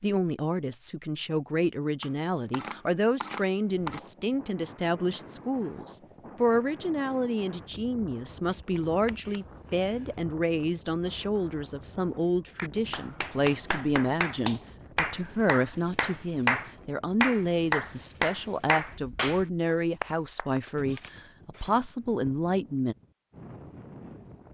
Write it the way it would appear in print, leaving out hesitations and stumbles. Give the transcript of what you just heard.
The only artists who can show great originality are those trained in distinct and established schools. For originality and genius must be largely fed and raised on the shoulders of some old tradition. Place could be imagined, but to her, if not to him, there underlay this especial act of ordinary housewifery, a possible enlightenment.